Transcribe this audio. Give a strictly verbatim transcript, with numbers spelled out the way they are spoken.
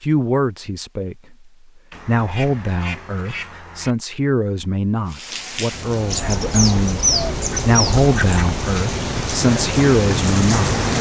Few words he spake. Now hold thou, earth, since heroes may not, what earls have only. Now hold thou, earth, since heroes may not,